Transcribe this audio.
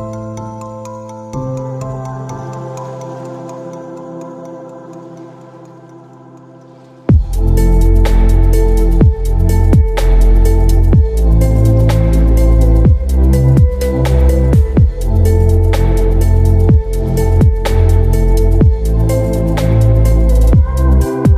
(no speech)